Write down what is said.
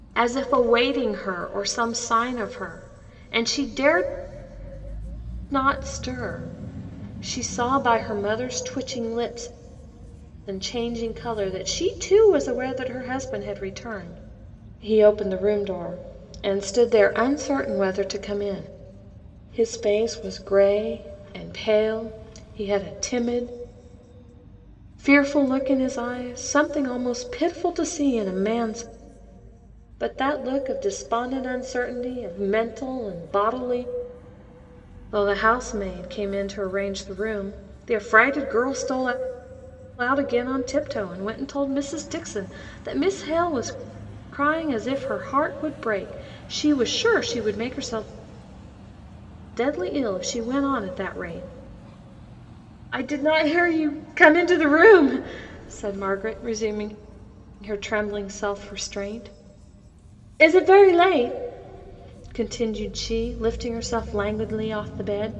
as if awaiting her or some sign of her, and she dared not stir. She saw by her mother's twitching lips and changing color that she too was aware that her husband had returned. He opened the room door and stood there uncertain whether to come in. His face was gray and pale. He had a timid, fearful look in his eyes, something almost pitiful to see in a man's. But that look of despondent uncertainty, of mental and bodily. Though the housemaid came in to arrange the room, the affrighted girl stole out again on tiptoe and went and told Mrs. Dixon that Miss Hale was crying as if her heart would break. She was sure she would make herself deadly ill if she went on at that rate. "I did not hear you come into the room," said Margaret, resuming her trembling self-restraint. "Is it very late?" continued she, lifting herself languidly off the bed.